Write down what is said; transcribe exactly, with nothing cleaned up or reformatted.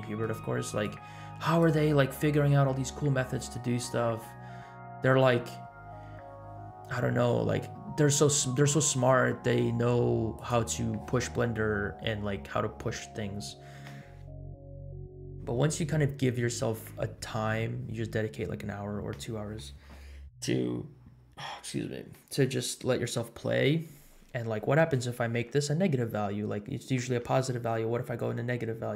Hubert, of course, like, how are they like figuring out all these cool methods to do stuff? They're like, I don't know, like they're so they're so smart. They know how to push Blender and like how to push things. But once you kind of give yourself a time, you just dedicate like an hour or two hours to, oh, excuse me, to just let yourself play. And like, what happens if I make this a negative value? Like, it's usually a positive value. What if I go into negative value?